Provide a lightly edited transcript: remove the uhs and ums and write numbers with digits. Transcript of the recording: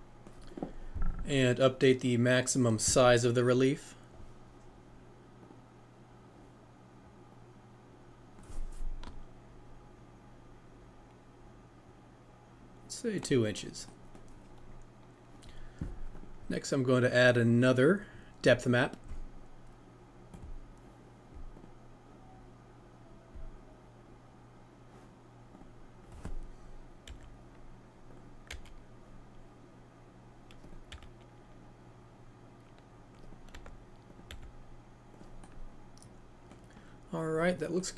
and update the maximum size of the relief. Let's say 2 inches. Next I'm going to add another depth map. Alright, that looks